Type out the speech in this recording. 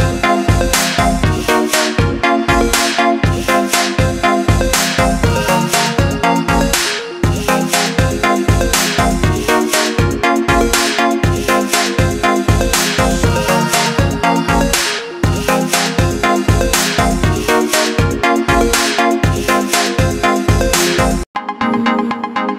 (no speech)